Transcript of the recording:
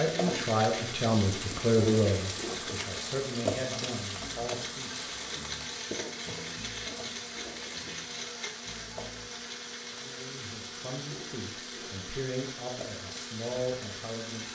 and try the Chalmers to clear the road, which I certainly had done with all speed. His clumsy feet and peering up at a small, intelligent